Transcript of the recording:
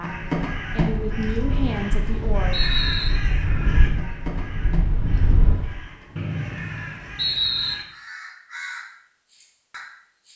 and with new hands at the oar.